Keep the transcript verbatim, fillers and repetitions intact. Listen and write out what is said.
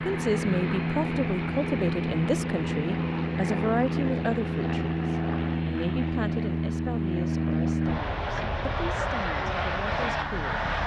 Quinces may be profitably cultivated in this country as a variety with other fruit trees, and may be planted in espaliers or esteros, but these stands have a worthless pool.